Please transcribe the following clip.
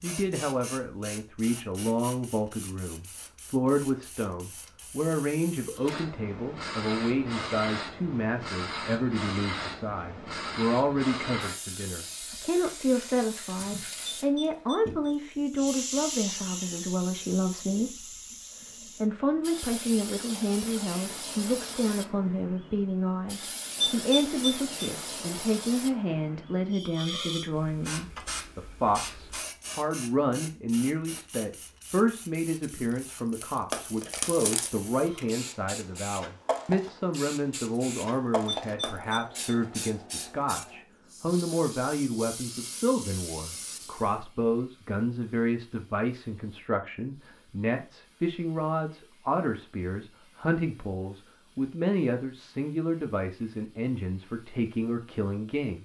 We did, however, at length reach a long vaulted room, floored with stone, where a range of oaken tables, of a weight and size too massive ever to be moved aside, were already covered for dinner. I cannot feel satisfied, and yet I believe few daughters love their fathers as well as she loves me. And fondly pressing the little hand he held, he looked down upon her with beaming eyes. He answered with a kiss, and taking her hand, led her down to the drawing room. The fox, hard run and nearly spent, first made his appearance from the copse which closed the right-hand side of the valley. Amidst some remnants of old armor which had perhaps served against the Scotch, hung the more valued weapons of Sylvan war, crossbows, guns of various device and construction, nets, fishing rods, otter spears, hunting poles, with many other singular devices and engines for taking or killing game.